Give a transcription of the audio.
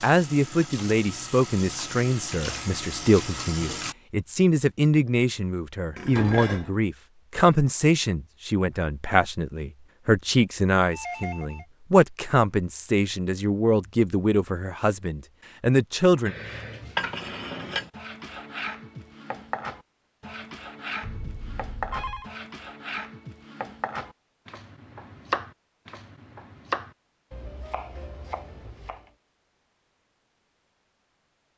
As the afflicted lady spoke in this strain, sir, Mr. Steele continued, it seemed as if indignation moved her, even more than grief. "Compensation!" she went on passionately, her cheeks and eyes kindling. "What compensation does your world give the widow for her husband? And the children—"